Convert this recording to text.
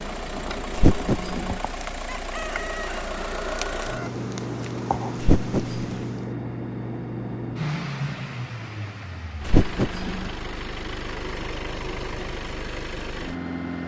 (no speech)